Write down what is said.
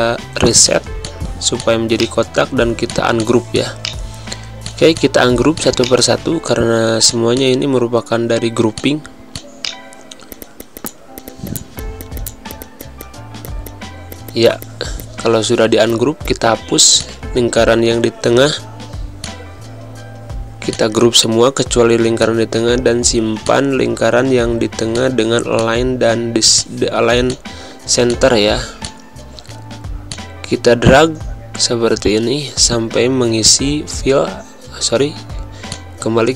reset supaya menjadi kotak dan kita ungroup ya. Oke, kita ungroup satu persatu karena semuanya ini merupakan dari grouping. Ya, kalau sudah di ungroup kita hapus lingkaran yang di tengah, kita group semua kecuali lingkaran di tengah dan simpan lingkaran yang di tengah dengan align dan align center ya. Kita drag seperti ini sampai mengisi kembali